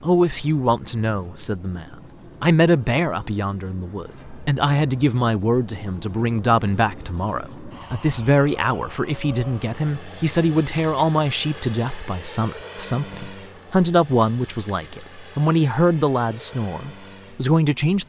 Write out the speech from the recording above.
"Oh, if you want to know," said the man, "I met a bear up yonder in the wood, and I had to give my word to him to bring Dobbin back tomorrow, at this very hour, for if he didn't get him, he said he would tear all my sheep to death by something. Hunted up one which was like it, and when he heard the lad snore, was going to change